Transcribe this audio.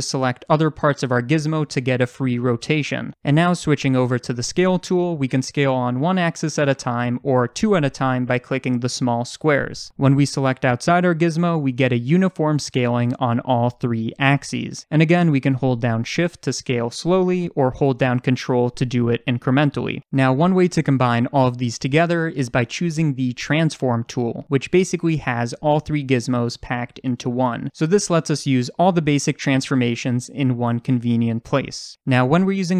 select other parts of our gizmo to get a free rotation. And now switching over to the scale tool, we can scale on one axis at a time or two at a time by clicking the small squares. When we select outside our gizmo, we get a uniform scaling on all three axes. And again, we can hold down Shift to scale slowly or hold down Control to do it incrementally. Now, one way to combine all of these together is by choosing the Transform tool, which basically has all three gizmos packed into one. So this lets us use all the basic transformations in one convenient place. Now, when we're using